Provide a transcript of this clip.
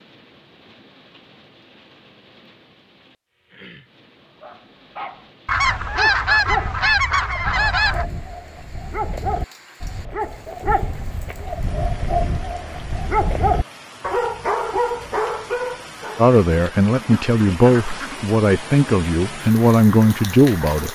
Out of there and let me tell you both what I think of you and what I'm going to do about it.